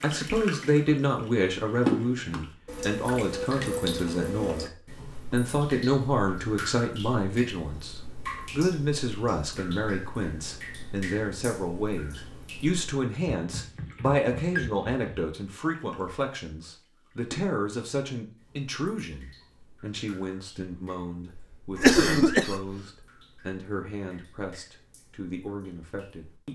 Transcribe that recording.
I suppose they did not wish a revolution and all its consequences at Nole, and thought it no harm to excite my vigilance. Good Mrs. Rusk and Mary Quince, in their several ways, used to enhance, by occasional anecdotes and frequent reflections, the terrors of such an intrusion, and she winced and moaned, with her eyes closed and her hand pressed to the organ affected.